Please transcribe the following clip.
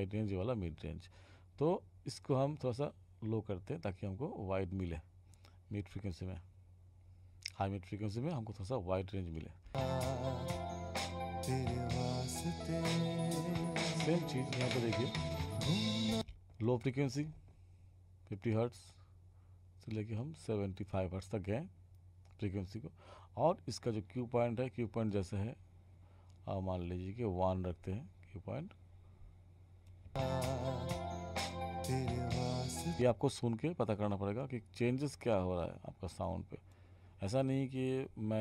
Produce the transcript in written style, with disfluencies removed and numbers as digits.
Mid range वाला mid range. तो इसको हम थोड़ा सा लो करते हैं ताकि हमको वाइड मिले मिड फ्रीक्वेंसी में, हाई मिड फ्रीक्वेंसी में हमको थोड़ा सा वाइड रेंज मिले। सेम चीज़ यहाँ पे देखिए, लो फ्रीक्वेंसी 50 हर्ट्ज से लेके हम 75 हर्ट्ज तक गए फ्रीक्वेंसी को। और इसका जो क्यू पॉइंट है, क्यू पॉइंट जैसे है मान लीजिए कि 1 रखते हैं क्यू पॉइंट। ये आपको सुन के पता करना पड़ेगा कि चेंजेस क्या हो रहा है आपका साउंड पे। ऐसा नहीं कि मैं